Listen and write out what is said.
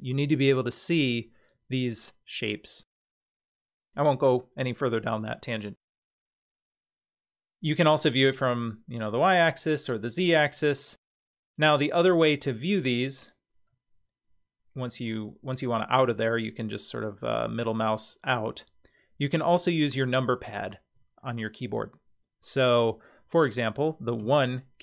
you need to be able to see these shapes. I won't go any further down that tangent. You can also view it from, the y-axis or the z-axis. Now, the other way to view these, once you want out of there, you can just sort of middle mouse out. You can also use your number pad on your keyboard. So, for example, the 1